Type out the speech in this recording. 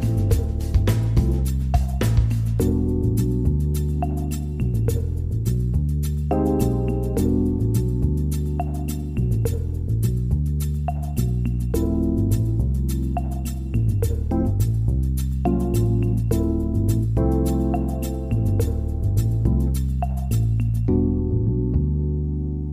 (no speech)